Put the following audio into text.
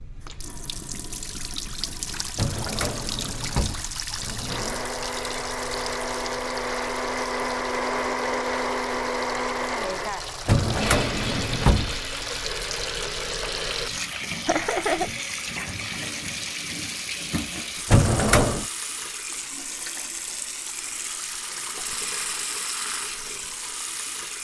(no speech)